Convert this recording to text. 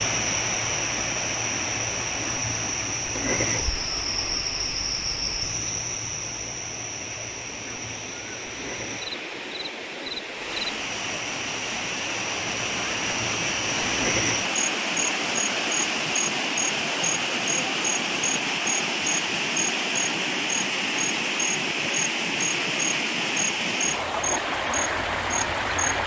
(no speech)